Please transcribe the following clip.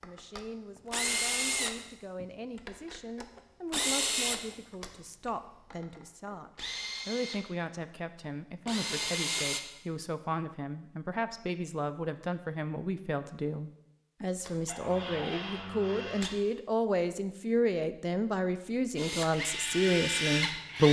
The machine was one guaranteed to go in any position and was much more difficult to stop than to start. I really think we ought to have kept him, if only for Teddy's sake. He was so fond of him, and perhaps baby's love would have done for him what we failed to do. As for Mr. Orgreave, he could and did always infuriate them by refusing to answer seriously.